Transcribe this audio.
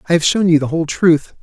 I have shown you the whole truth